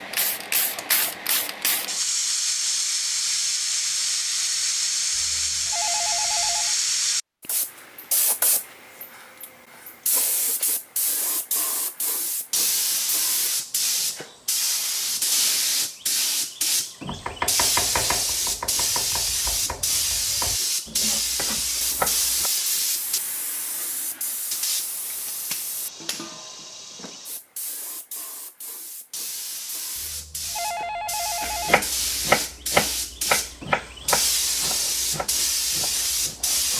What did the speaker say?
(no speech)